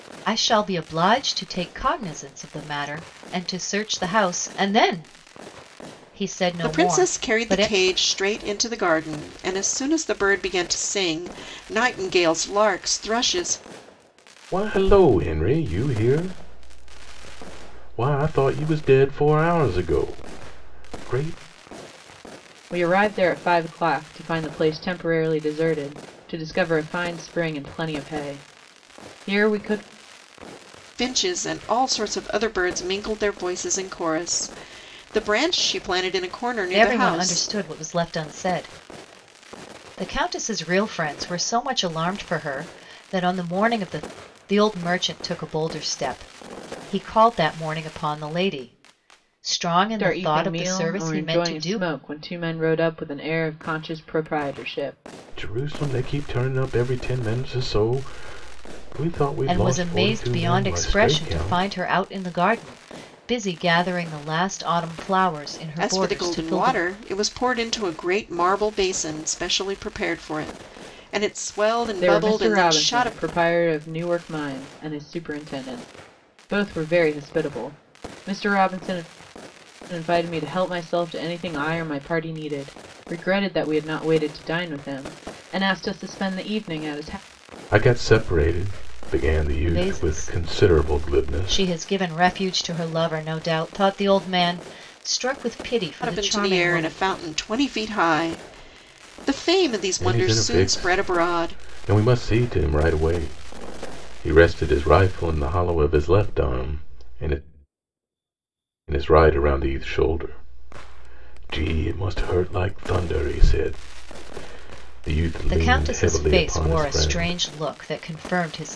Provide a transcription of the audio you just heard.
I shall be obliged to take cognizance of the matter, and to search the house, and then—" He said no more. The princess carried the cage straight into the garden, and as soon as the bird began to sing, nightingales, larks, thrushes— "Why, hello, Henry, you here? Why, I thought you was dead 4 hours ago. Great." We arrived there at 5 o'clock to find the place temporarily deserted, to discover a fine spring and plenty of hay. Here we could— Finches and all sorts of other birds mingled their voices in chorus. The branch she planted in a corner near the house— Everyone understood what was left unsaid. The Countess's real friends were so much alarmed for her that on the morning of the old merchant took a bolder step. He called that morning upon the lady. Strong in the thought of the service he meant to do— smoke when 2 men rode up with an air of conscious proprietorship. "Jerusalem, they keep turning up every 10 minutes or so. We thought we'd lost 42 men. And was amazed beyond expression to find her out in the garden, busy gathering the last autumn flowers in her borders. As for the golden water, it was poured into a great marble basin specially prepared for it, and it swelled and bubbled and then shot up. Proprietor of Newark Mine and his superintendent. Both were very hospitable. Mr. Robinson invited me to help myself to anything I or my party needed, regretted that we had not waited to dine with him, and asked us to spend the evening at his house. "I got separated," began the youth with considerable glibness. "She has given refuge to her lover, no doubt," thought the old man, struck with pity for the charming woman. Up into the air in a fountain 20 feet high. The fame of these wonders soon spread abroad. "And we must see to him right away. He rested his rifle in the hollow of his left arm, and his right around the youth's shoulder. Gee, it must hurt like thunder," he said. The Countess's face wore a strange look that confirmed his